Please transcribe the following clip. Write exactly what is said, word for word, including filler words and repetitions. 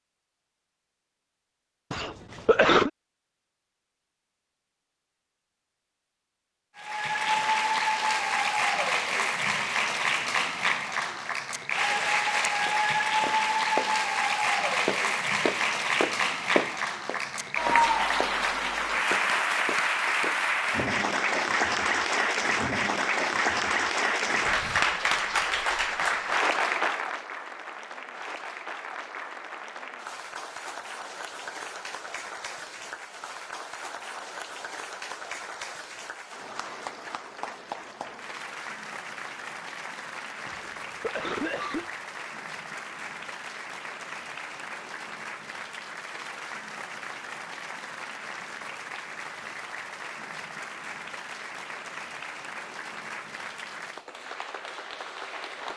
(no speech)